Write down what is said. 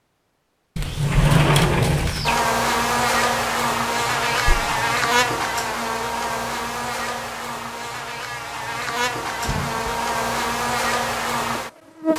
(no speech)